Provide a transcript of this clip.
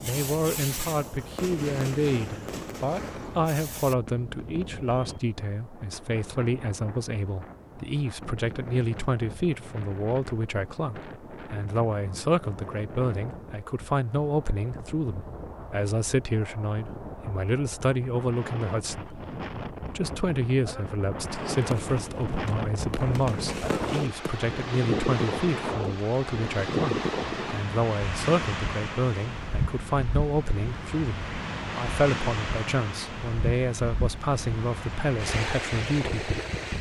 They were in part peculiar indeed, but I have followed them to each last detail as faithfully as I was able. The eaves projected nearly 20 feet from the wall to which I clung, and though I encircled the great building, I could find no opening through them. As I sit here tonight, in my little study overlooking the Hudson, just 20 years have elapsed since I first opened my eyes upon Mars. The eaves projected nearly 20 feet from the wall to which I clung, and though I encircled the great building, I could find no opening through them. I fell upon it by chance, one day as I was passing above the palace on patrol duty.